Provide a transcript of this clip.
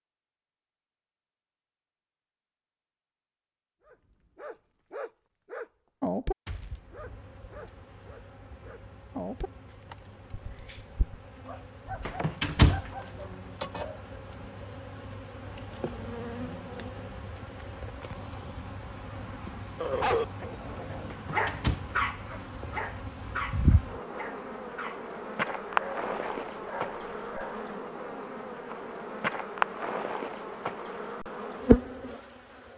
(no speech)